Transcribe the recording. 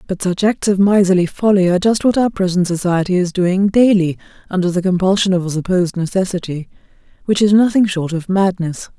But such acts of miserly folly are just what our present society is doing daily under the compulsion of a supposed necessity, which is nothing short of madness.